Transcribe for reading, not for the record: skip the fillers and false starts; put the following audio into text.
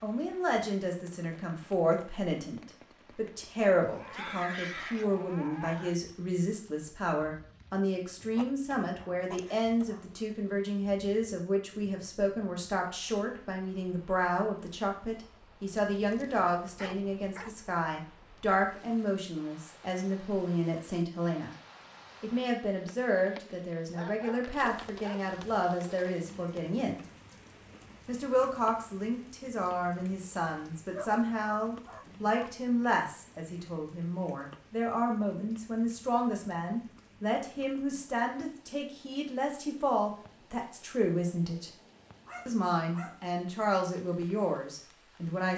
Only in legend does the sinner come forth penitent, but terrible to conquer pure woman by his resistless power. On the extreme summit, where the ends of the two converging hedges of which we have spoken were stopped short by meeting the brow of the chalk pit, he saw the younger dog standing against the sky, dark and motionless as Napoleon at St. Helena. It may have been observed that there is no regular path for getting out of love as there is for getting in. Mr. Wilcox linked his arm in his son's, but somehow liked him less as he told him more. There are moments when the strongest man, let him who standeth take heed lest he fall. That's true, isn't it? It was mine, and Charles, it will be yours. And when I